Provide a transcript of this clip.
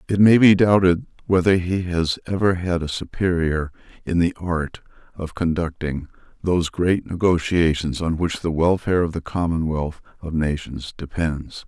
It may be doubted whether he has ever had a superior in the art of conducting those great negotiations on which the welfare of the Commonwealth of Nations depends.